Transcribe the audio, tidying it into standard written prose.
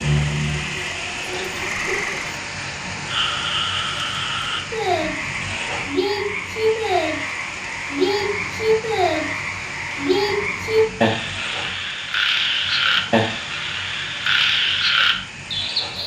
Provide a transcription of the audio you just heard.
(no speech)